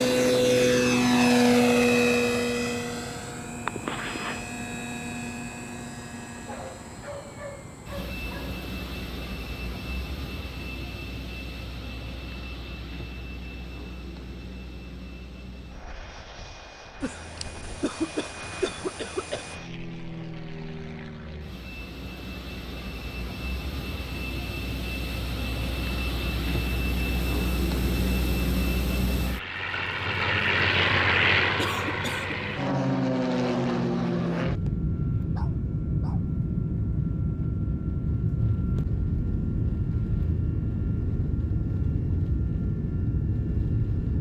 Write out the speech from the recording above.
(no speech)